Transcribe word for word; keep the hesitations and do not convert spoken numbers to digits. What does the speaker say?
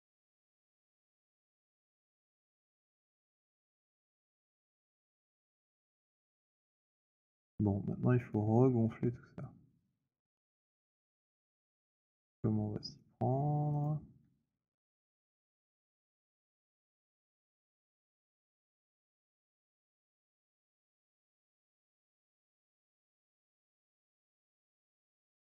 Bon, maintenant il faut regonfler tout ça. Comment on va s'y prendre?